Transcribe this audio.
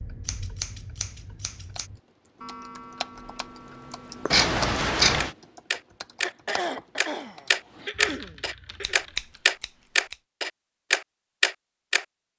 (no speech)